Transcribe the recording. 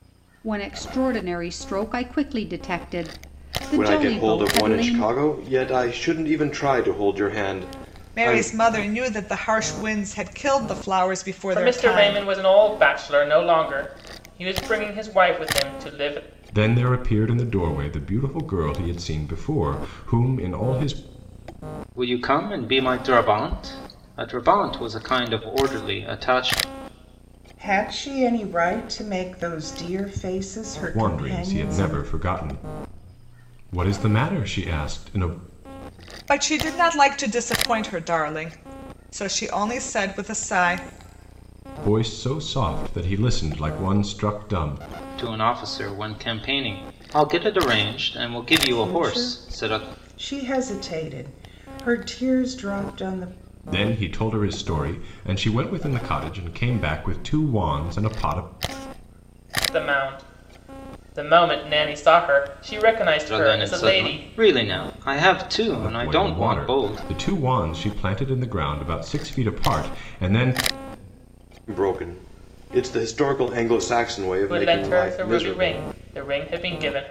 One extraordinary stroke I quickly detected. When I get hold of one in Chicago, yet I shouldn't even try to hold your hand. Mary's mother knew that the harsh winds had killed the flowers before their time. Mr. Raymond was an old bachelor no longer. He was bringing his wife with him to live. Then there appeared in the doorway the beautiful girl he had seen before, whom in all his... Will you come and be my drabant? A drabant was a kind of orderly attached... Had she any right to make those dear faces her companions? He had never forgotten. What is the matter? She asked in a... But she did not like to disappoint her darling, so she only said with a sigh, voice so soft that he listened like one struck dumb. To an officer when campaigning, I'll get it arranged and we'll give you a horse, said a... She hesitated. Her tears dropped on the... Then he told her his story, and she went within the cottage and came back with 2 wands and a pot of... The mound. The moment Nanny saw her, she recognized her as a lady. Really now, I have 2, and I don't want both. The 2 wands she planted in the ground about 6 feet apart, and then... Broken. It's the historical Anglo-Saxon way of making life miserable. The ring had been given